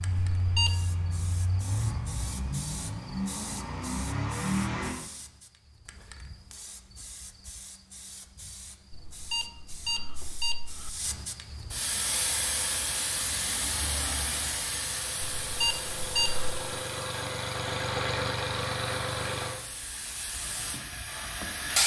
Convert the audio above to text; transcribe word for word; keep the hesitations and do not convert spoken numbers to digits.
(no speech)